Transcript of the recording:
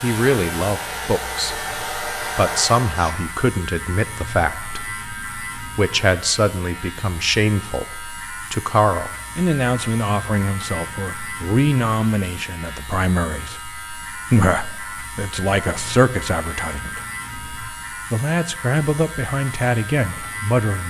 He really loved books, but somehow he couldn't admit the fact, which had suddenly become shameful to Carl. An announcement offering himself for re-nomination at the primaries. It's like a circus advertisement. The lad scrambled up behind Tad again, muttering